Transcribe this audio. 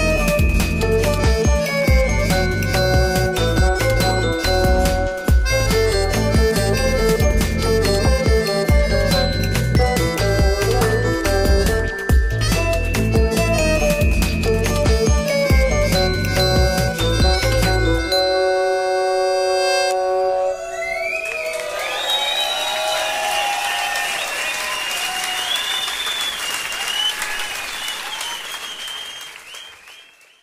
(no speech)